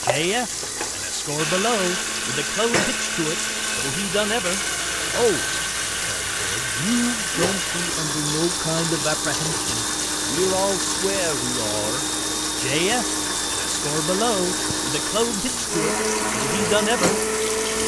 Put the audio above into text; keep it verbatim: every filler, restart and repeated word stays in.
Yeah, and a score below with a close pitch to it, so he done ever. Oh, you don't be under no kind of apprehension. We're all square, we are. Yeah, and a score below with a close pitch to it, so he done ever.